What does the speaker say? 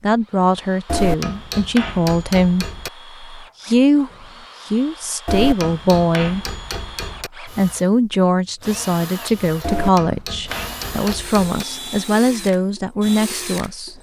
God brought her to, and she called him, You stable boy. And so George decided to go to college. That was from us, as well as those that were next to us.